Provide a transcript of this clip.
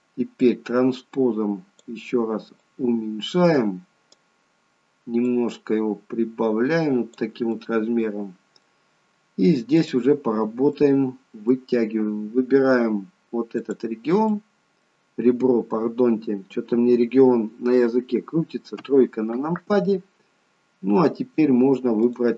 Теперь транспозом еще раз уменьшаем. Немножко его прибавляем вот таким вот размером. И здесь уже поработаем, вытягиваем. Выбираем вот этот регион. Ребро, пардонте. Что-то мне регион на языке крутится. Тройка на нампаде. Ну а теперь можно выбрать